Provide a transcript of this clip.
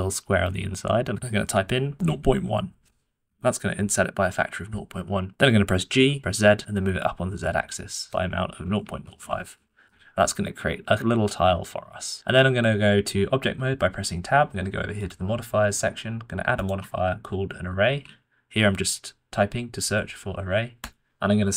little square on the inside, and I'm going to type in 0.1. That's going to inset it by a factor of 0.1. Then I'm going to press G, press Z, and then move it up on the Z axis by amount of 0.05. That's going to create a little tile for us. And then I'm going to go to object mode by pressing tab. I'm going to go over here to the modifiers section. I'm going to add a modifier called an array. Here I'm just typing to search for array. And I'm going to